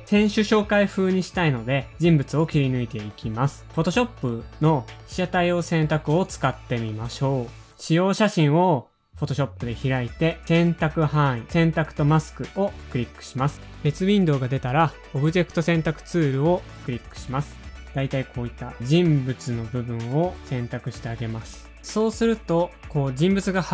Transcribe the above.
選手紹介風にしたいので人物を切り抜いていきます。Photoshop の被写体を選択を使ってみましょう。使用写真を Photoshop で開いて選択範囲、選択とマスクをクリックします。別ウィンドウが出たらオブジェクト選択ツールをクリックします。だいたいこういった人物の部分を選択してあげます。そうすると、人物が